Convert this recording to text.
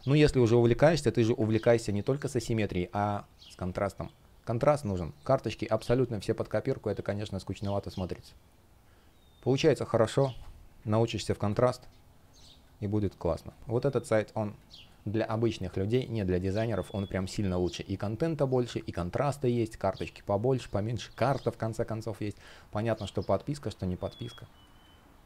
Ну, если уже увлекаешься, ты же увлекайся не только с асимметрией, а с контрастом. Контраст нужен. Карточки абсолютно все под копирку, это, конечно, скучновато смотрится. Получается хорошо, научишься в контраст, и будет классно. Вот этот сайт, он для обычных людей, не для дизайнеров, он прям сильно лучше. И контента больше, и контраста есть, карточки побольше, поменьше, карта в конце концов есть. Понятно, что подписка, что не подписка.